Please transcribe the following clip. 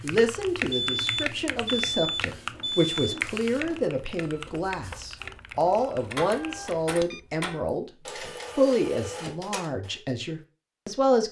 Listen to the description of the scepter, which was clearer than a pane of glass, all of one solid emerald, fully as large as your, as well as